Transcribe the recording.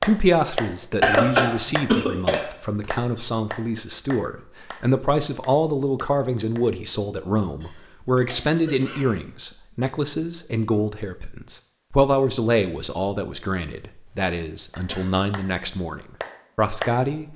2 piastres that Luigi received every month from the Count of San Felice's steward, and the price of all the little carvings in wood he sold at Rome, were expended in earrings, necklaces, and gold hairpins. 12 hours' delay was all that was granted, that is, until 9 the next morning. Frascati